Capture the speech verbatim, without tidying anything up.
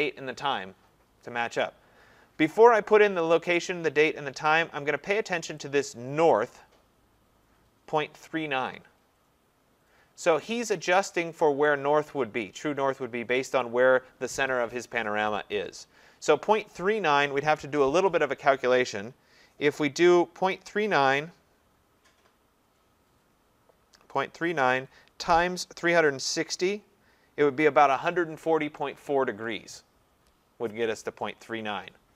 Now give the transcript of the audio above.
date and the time to match up. Before I put in the location, the date, and the time, I'm going to pay attention to this north zero point three nine. So he's adjusting for where north would be, true north would be, based on where the center of his panorama is. So zero point three nine, we'd have to do a little bit of a calculation. If we do zero point three nine, zero point three nine times three hundred sixty, it would be about one hundred forty point four degrees would get us to zero point three nine.